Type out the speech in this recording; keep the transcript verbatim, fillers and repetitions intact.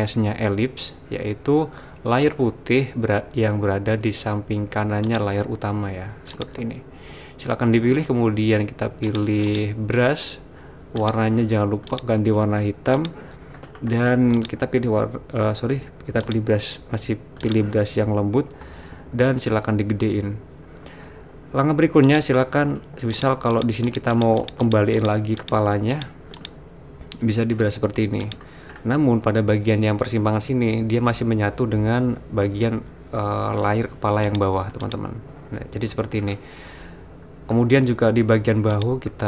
S-nya elips, yaitu layar putih ber yang berada di samping kanannya layar utama ya, seperti ini. Silahkan dipilih, kemudian kita pilih brush, warnanya jangan lupa ganti warna hitam, dan kita pilih war uh, sorry kita pilih brush, masih pilih brush yang lembut, dan silakan digedein. Langkah berikutnya silakan, misal kalau di sini kita mau kembaliin lagi kepalanya, bisa di brush seperti ini. Namun pada bagian yang persimpangan sini dia masih menyatu dengan bagian uh, layar kepala yang bawah, teman-teman. Nah, jadi seperti ini. Kemudian juga di bagian bahu kita